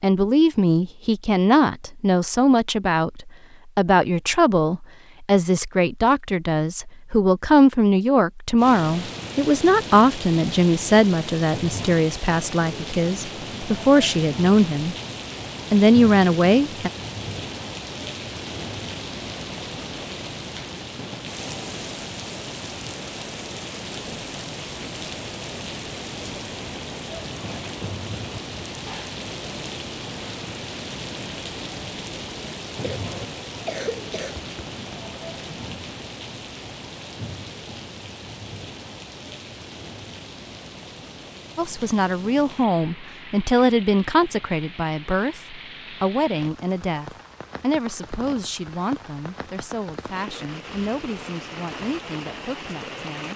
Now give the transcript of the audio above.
and believe me, he cannot know so much about your trouble as this great doctor does, who will come from New York tomorrow." It was not often that Jimmy said much of that mysterious past life of his before she had known him. "And then you ran away?" The house was not a real home until it had been consecrated by a birth, a wedding, and a death. I never supposed she'd want them, they're so old-fashioned, and nobody seems to want anything but cooked nuts now.